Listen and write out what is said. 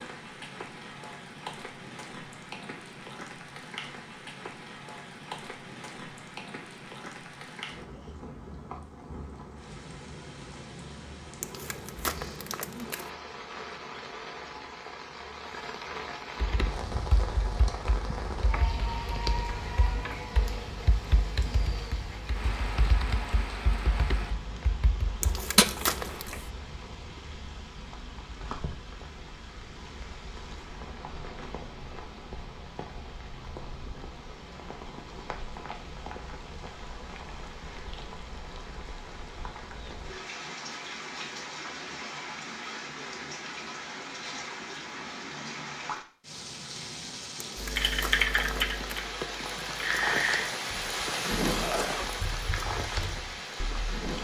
(no speech)